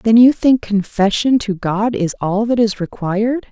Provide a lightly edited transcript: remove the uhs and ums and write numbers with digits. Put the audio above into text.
Then you think confession to God is all that is required?